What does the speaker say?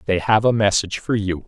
They have a message for you.